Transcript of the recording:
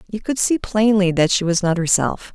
You could see plainly that she was not herself.